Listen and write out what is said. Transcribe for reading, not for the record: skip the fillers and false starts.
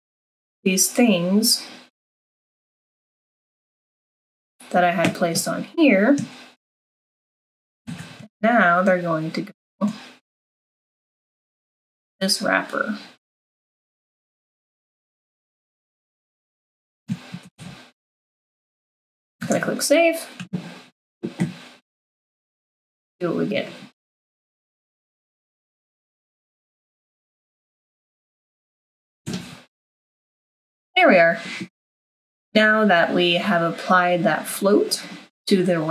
these things that I had placed on here. Now they're going to go this wrapper. Gonna click save. See what we get. There we are. Now that we have applied that float to the